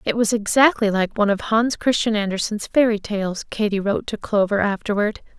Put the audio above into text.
It was exactly like one of Hans Christian Andersen's fairy tales, Katie wrote to Clover afterward.